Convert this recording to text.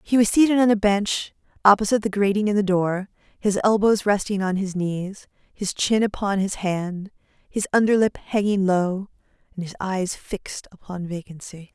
He was seated on a bench opposite the grating in the door, his elbows resting on his knees, his chin upon his hand, his underlip hanging low, and his eyes fixed upon vacancy.